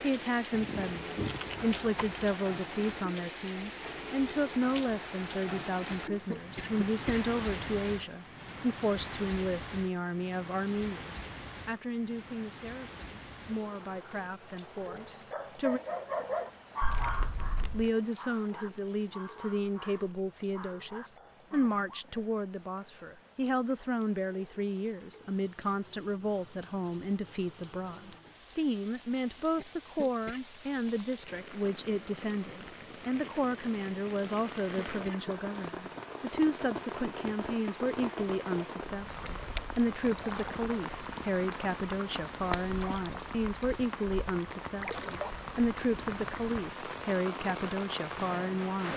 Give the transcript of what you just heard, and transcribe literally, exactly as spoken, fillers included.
He attacked them suddenly, inflicted several defeats on their king, and took no less than thirty thousand prisoners, whom he sent over to Asia and forced to enlist in the army of Armenia, after inducing the Saracens, more by craft than force, to Leo disowned his allegiance to the incapable Theodosius and marched toward the Bosphorus. He held the throne barely three years, amid constant revolts at home and defeats abroad. Theme meant both the corps and the district which it defended, and the corps commander was also the provincial governor. The two subsequent campaigns were equally unsuccessful, and the troops of the Caliph harried Cappadocia far and wide. Campaigns were equally unsuccessful, and the troops of the Caliph harried Cappadocia far and wide.